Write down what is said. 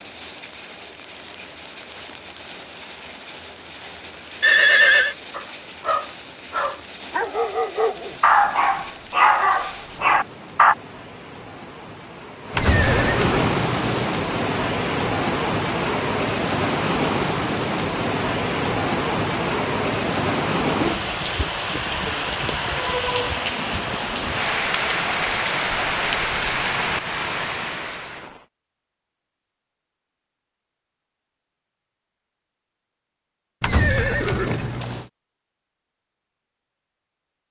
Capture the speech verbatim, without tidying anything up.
(no speech)